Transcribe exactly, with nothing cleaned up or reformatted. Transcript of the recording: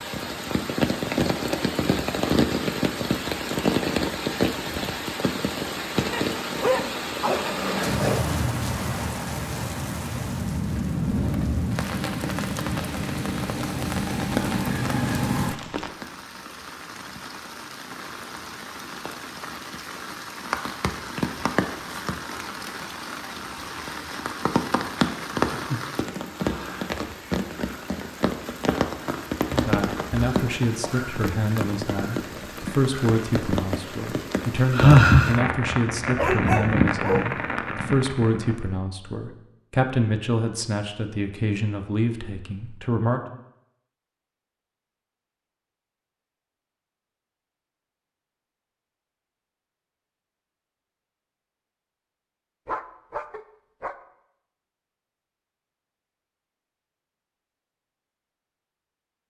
And after she had slipped her hand on his hand, the first words he pronounced were, he turned back, and after she had slipped her hand on his hand, the first words he pronounced were, Captain Mitchell had snatched at the occasion of leave-taking to remark